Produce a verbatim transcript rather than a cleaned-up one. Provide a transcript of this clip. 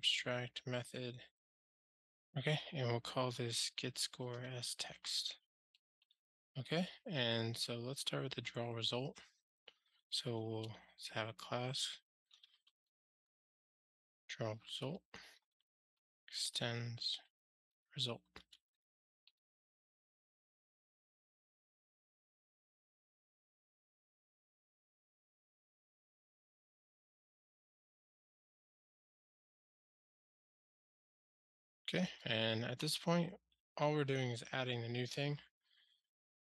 abstract method. Okay, and we'll call this getScore as text. Okay, and so let's start with the draw result. So we'll have a class draw result extends result. Okay, and at this point, all we're doing is adding the new thing.